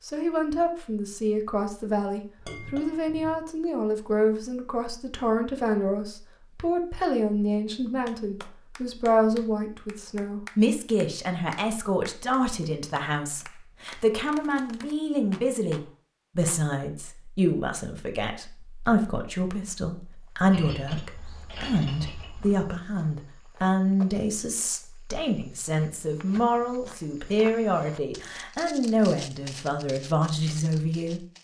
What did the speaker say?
So he went up from the sea across the valley, through the vineyards and the olive groves, and across the torrent of Anauros, toward Pelion, the ancient mountain, whose brows are white with snow. Miss Gish and her escort darted into the house, the cameraman reeling busily. Besides, you mustn't forget, I've got your pistol, and your dirk, and the upper hand, and a sustaining sense of moral superiority, and no end of other advantages over you.